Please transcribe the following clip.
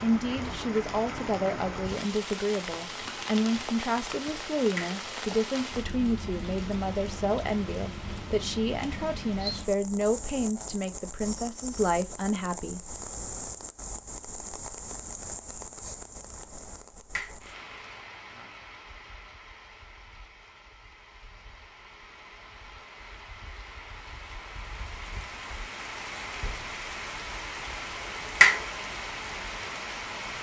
Indeed, she was altogether ugly and disagreeable, and when contrasted with Florina, the difference between the two made the mother so envious that she and Troutina spared no pains to make the princess's life unhappy.